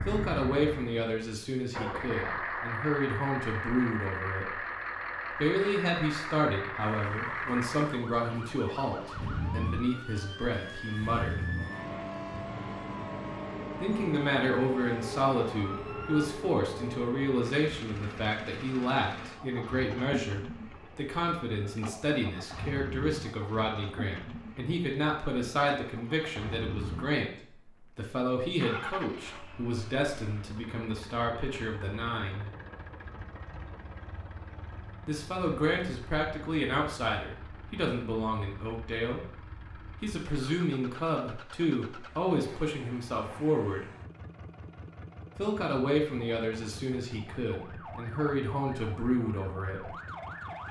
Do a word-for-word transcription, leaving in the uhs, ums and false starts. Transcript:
Phil got away from the others as soon as he could, and hurried home to brood over it. Barely had he started, however, when something brought him to a halt, and beneath his breath he muttered. Thinking the matter over in solitude, he was forced into a realization of the fact that he lacked, in a great measure, the confidence and steadiness characteristic of Rodney Grant, and he could not put aside the conviction that it was Grant, the fellow he had coached, who was destined to become the star pitcher of the nine. This fellow Grant is practically an outsider. He doesn't belong in Oakdale. He's a presuming cub, too, always pushing himself forward. Phil got away from the others as soon as he could, and hurried home to brood over it.